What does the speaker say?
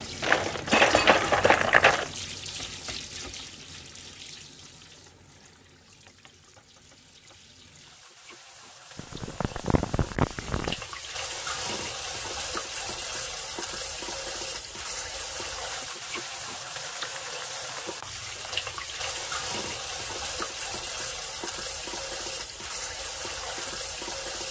(no speech)